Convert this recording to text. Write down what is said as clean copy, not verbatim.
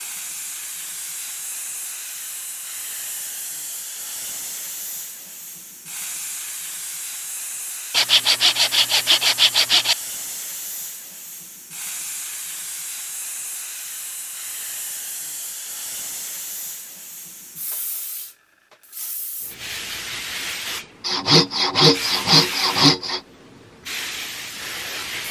(no speech)